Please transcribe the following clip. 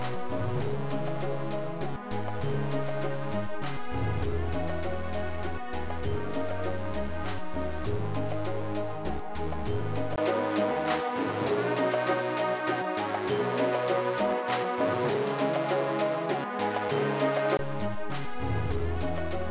(no speech)